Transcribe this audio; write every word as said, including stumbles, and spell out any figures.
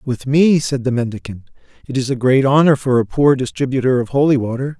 "With me," said the mendicant. "It is a great honor for a poor distributor of holy water."